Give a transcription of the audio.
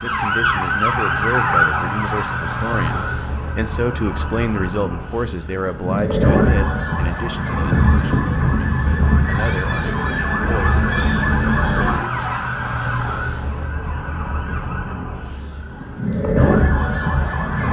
This condition is never observed by the universal historians, and so to explain the resultant forces they are obliged to admit, in addition to the institutional components, another unexplained force.